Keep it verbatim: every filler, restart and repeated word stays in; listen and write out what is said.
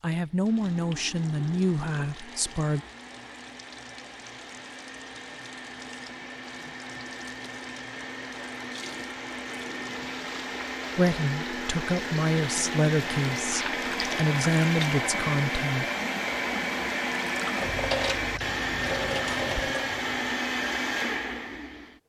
I have no more notion than you have, Spurg. Breton took up Myers' letter case and examined its content.